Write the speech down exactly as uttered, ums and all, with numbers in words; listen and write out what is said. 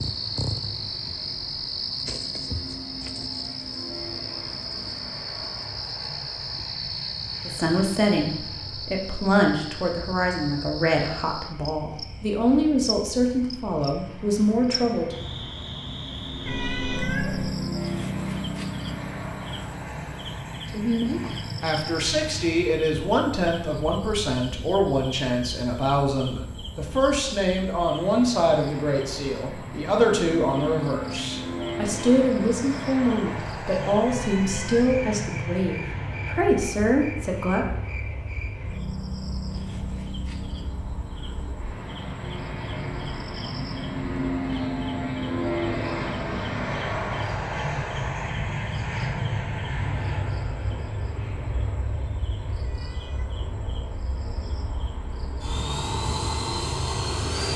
The sun was setting. It plunged toward the horizon like a red-hot ball. The only result certain to follow was more troubled. After sixty, it is one-tenth of one percent, or one chance in a thousand. The first named on one side of the Great Seal, the other two on the reverse. I stood and listened for a moment, but all seemed still as the grave. "Pray, sir," said Gluck.